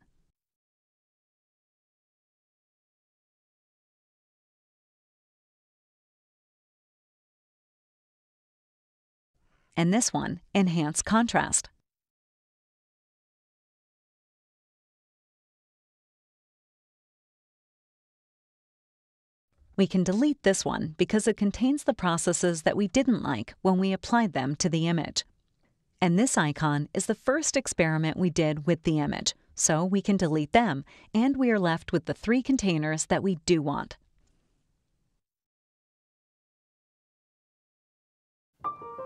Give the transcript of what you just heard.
And this one, enhance contrast. We can delete this one because it contains the processes that we didn't like when we applied them to the image. And this icon is the first experiment we did with the image, so we can delete them, and we are left with the 3 containers that we do want.